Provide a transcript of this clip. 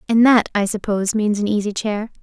And that, I suppose, means an easy chair.